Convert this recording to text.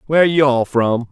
Where y'all from?